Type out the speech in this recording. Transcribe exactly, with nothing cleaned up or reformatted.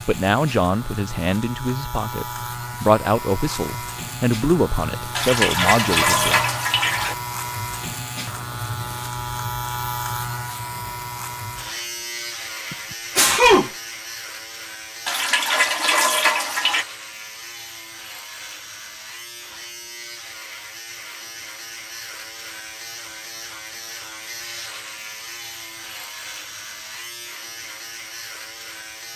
But now John put his hand into his pocket, brought out a whistle, and blew upon it several modulated blasts.